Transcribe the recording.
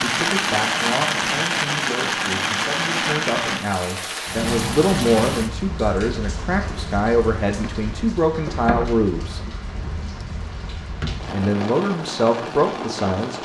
took us back to our Street and suddenly turned up an alley that was little more than 2 gutters and a crack of sky overhead between 2 broken tile roofs. And then the motor himself broke the silence